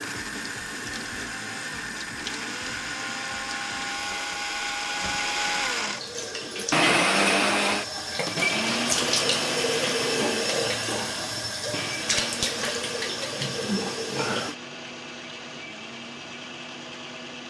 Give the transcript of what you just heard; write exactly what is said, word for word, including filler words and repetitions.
(no speech)